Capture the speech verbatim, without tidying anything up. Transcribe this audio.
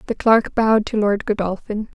The clerk bowed to Lord Godolphin.